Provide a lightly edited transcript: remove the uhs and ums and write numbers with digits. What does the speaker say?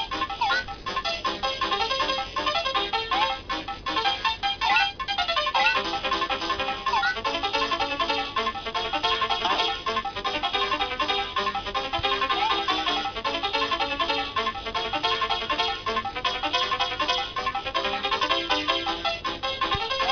(no speech)